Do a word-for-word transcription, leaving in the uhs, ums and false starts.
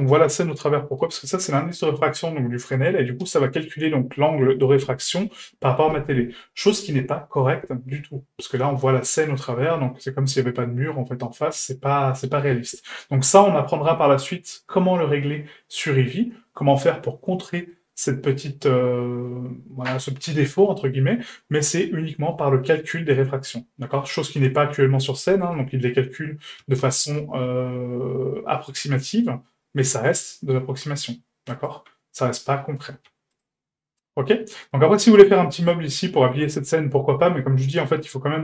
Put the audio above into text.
Donc voilà, scène au travers, pourquoi? Parce que ça, c'est l'indice de réfraction donc du Fresnel, et du coup, ça va calculer donc l'angle de réfraction par rapport à ma télé. Chose qui n'est pas correcte du tout, parce que là, on voit la scène au travers, donc c'est comme s'il n'y avait pas de mur en fait en face, c'est pas, c'est pas réaliste. Donc ça, on apprendra par la suite comment le régler sur Eevee, comment faire pour contrer cette petite, euh, voilà, ce petit défaut, entre guillemets, mais c'est uniquement par le calcul des réfractions, d'accord? Chose qui n'est pas actuellement sur scène, hein, donc il les calcule de façon euh, approximative, mais ça reste de l'approximation, d'accord? Ça reste pas concret. Ok? Donc après, si vous voulez faire un petit meuble ici pour habiller cette scène, pourquoi pas, mais comme je dis, en fait, il faut quand même